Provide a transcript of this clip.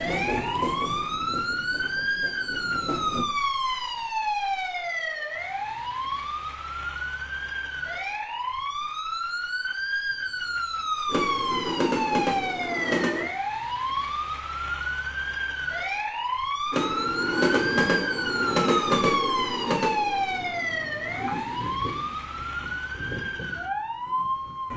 (no speech)